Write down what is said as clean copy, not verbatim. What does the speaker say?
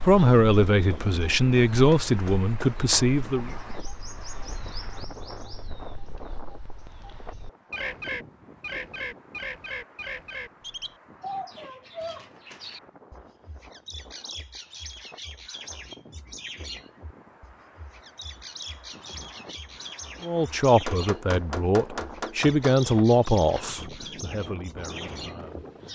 From her elevated position, the exhausted woman could perceive the small chopper that they'd brought. She began to lop off the heavily buried bone.